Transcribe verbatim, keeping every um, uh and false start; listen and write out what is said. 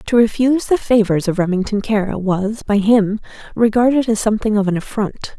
To refuse the favours of Remington Kara was, by him, regarded as something of an affront.